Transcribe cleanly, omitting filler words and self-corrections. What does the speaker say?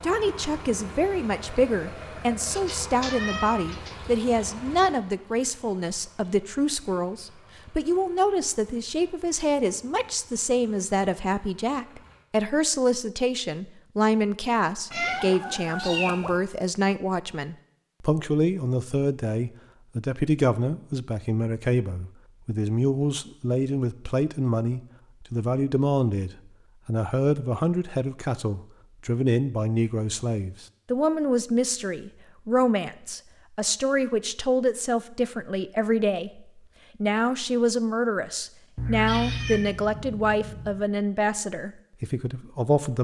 Johnny Chuck is very much bigger and so stout in the body that he has none of the gracefulness of the true squirrels, but you will notice that the shape of his head is much the same as that of Happy Jack. At her solicitation, Lyman Cass gave Champ a warm berth as night watchman. Punctually on the third day, the Deputy Governor was back in Maracaibo, with his mules laden with plate and money to the value demanded, and a herd of 100 head of cattle driven in by Negro slaves. The woman was mystery, romance, a story which told itself differently every day. Now she was a murderess, now the neglected wife of an ambassador. If he could have offered the